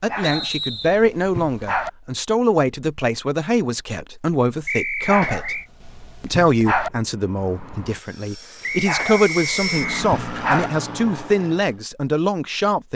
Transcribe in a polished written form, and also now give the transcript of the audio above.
At length she could bear it no longer, and stole away to the place where the hay was kept, and wove a thick carpet. "Tell you," answered the Mole indifferently. "It is covered with something soft, and it has 2 thin legs and a long sharp thing